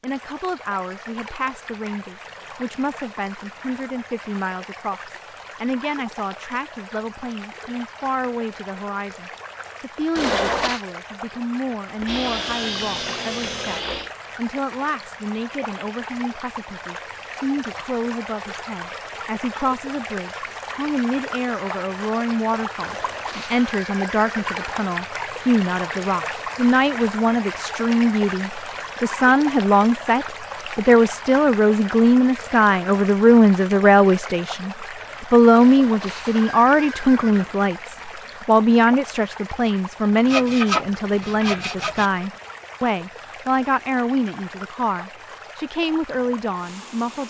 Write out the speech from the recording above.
In a couple of hours we had passed the ranges, which must have been some 150 miles across, and again I saw a tract of level plains coming far away to the horizon. The feelings of the travelers had become more and more highly wrought at every step, until at last the naked and overhanging precipices seemed to close above his head as he crosses a bridge, hung in mid-air over a roaring waterfall, and enters on the darkness of a tunnel hewn out of the rock. The night was one of extreme beauty. The sun had long set, but there was still a rosy gleam in the sky over the ruins of the railway station. Below me was a city already twinkling with lights, while beyond it stretched the plains for many a league until they blended with the sky. While I got Arowhena into the car. She came with early dawn, muffled